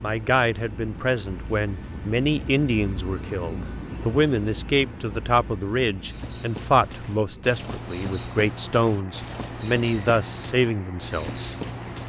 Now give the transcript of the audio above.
My guide had been present when many Indians were killed. The women escaped to the top of the ridge and fought most desperately with great stones, many thus saving themselves.